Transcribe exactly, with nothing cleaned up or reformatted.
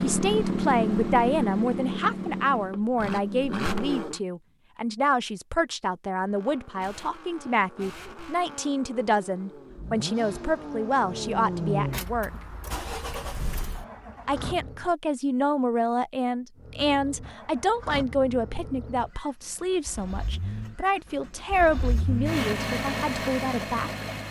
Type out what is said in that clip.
He stayed playing with Diana more than half an hour more than I gave him leave to, and now she's perched out there on the woodpile talking to Matthew, nineteen to the dozen, when she knows perfectly well she ought to be at her work. I can't cook, as you know, Marilla, and, and I don't mind going to a picnic without puffed sleeves so much, but I'd feel terribly humiliated if I had to go without a bath.